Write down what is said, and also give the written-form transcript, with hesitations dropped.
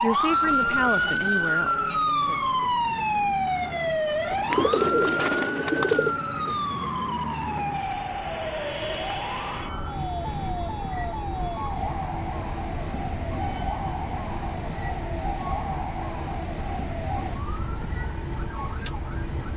You're safer in the palace than anywhere else, said